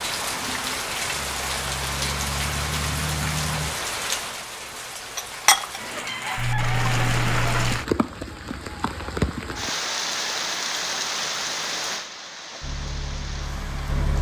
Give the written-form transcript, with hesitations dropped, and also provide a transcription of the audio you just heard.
(no speech)